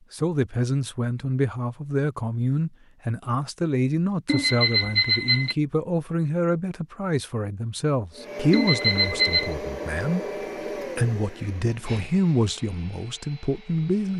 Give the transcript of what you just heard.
So the peasants went on behalf of their commune and asked the lady not to sell the land to the innkeeper, offering her a better price for it themselves. He was the most important man, and what you did for him was your most important business.